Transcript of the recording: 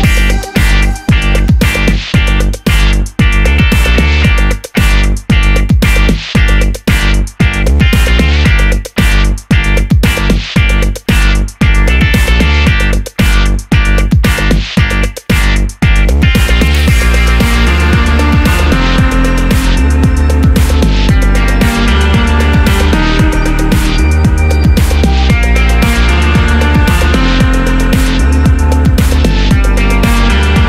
(no speech)